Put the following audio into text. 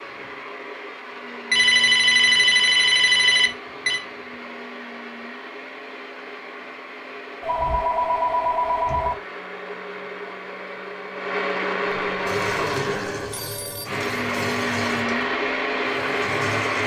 (no speech)